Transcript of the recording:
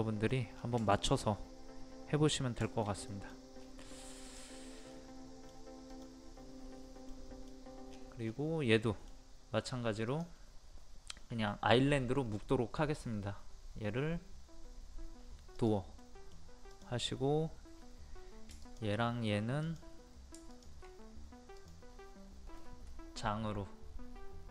여러분들이 한번 맞춰서 해보시면 될 것 같습니다. 그리고 얘도 마찬가지로 그냥 아일랜드로 묶도록 하겠습니다. 얘를 도어 하시고 얘랑 얘는 장으로